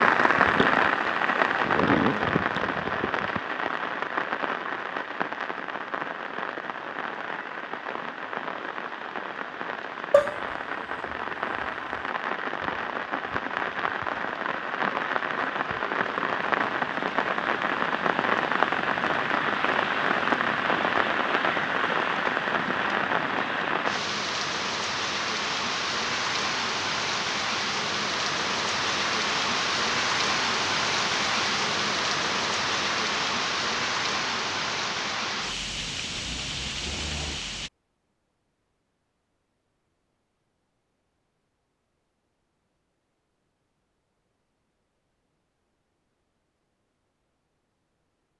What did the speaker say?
(no speech)